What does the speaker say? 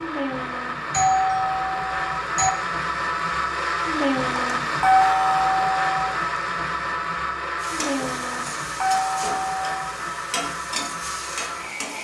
(no speech)